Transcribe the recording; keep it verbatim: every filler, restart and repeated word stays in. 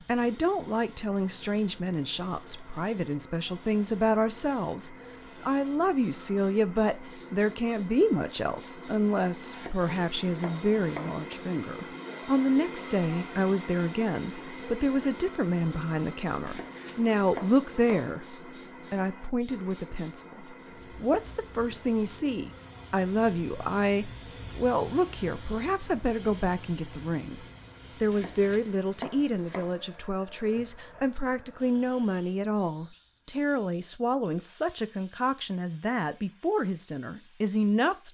And I don't like telling strange men in shops private and special things about ourselves. I love you, Celia, but there can't be much else, unless perhaps she has a very large finger. On the next day, I was there again, but there was a different man behind the counter. Now, look there. And I pointed with a pencil. What's the first thing you see? I love you. I... Well, look here. Perhaps I'd better go back and get the ring. There was very little to eat in the village of Twelve Trees, and practically no money at all. Terribly swallowing such a concoction as that before his dinner is enough